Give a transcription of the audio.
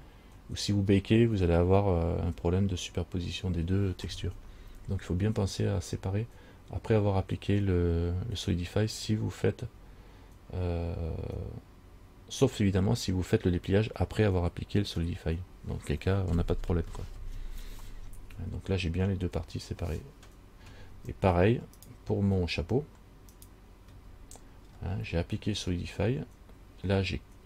ou si vous bakez, vous allez avoir un problème de superposition des deux textures. Donc il faut bien penser à séparer après avoir appliqué le Solidify, si vous faites sauf évidemment si vous faites le dépliage après avoir appliqué le Solidify, dans quel cas on n'a pas de problème, quoi. Donc là j'ai bien les deux parties séparées. Et pareil pour mon chapeau, hein, j'ai appliqué Solidify, là j'ai